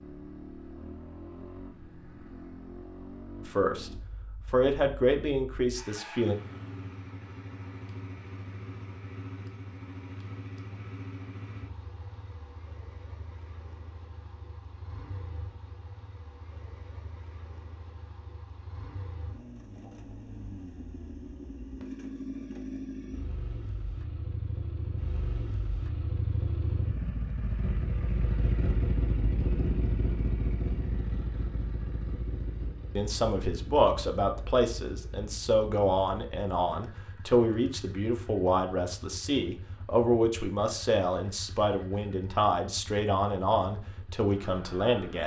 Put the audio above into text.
first, for it had greatly increased this feeling. In some of his books about the places, and so go on, till we reach the beautiful wide restless sea, over which we must sail in spite of wind and tide, straight on and on till we come to land again.